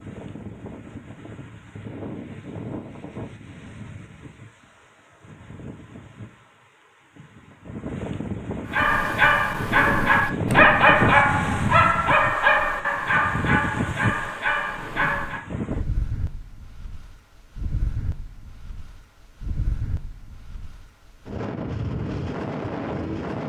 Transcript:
(no speech)